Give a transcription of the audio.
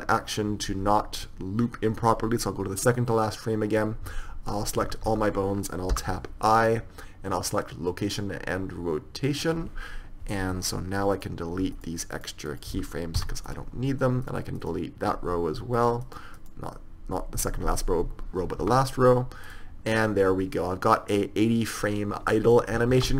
action to not loop improperly, so I'll go to the second to last frame again. I'll select all my bones and I'll tap I, and I'll select location and rotation. And so now I can delete these extra keyframes because I don't need them, and I can delete that row as well. Not the second to last row, but the last row. And there we go. I've got a 80 frame idle animation